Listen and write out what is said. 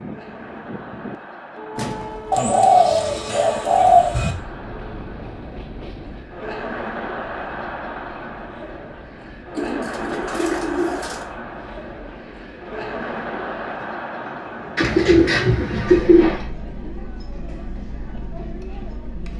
(no speech)